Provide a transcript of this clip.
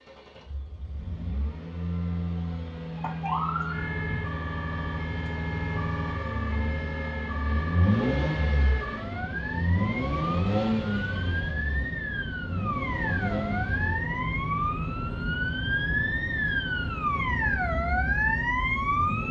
(no speech)